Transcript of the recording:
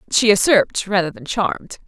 she usurped rather than charmed.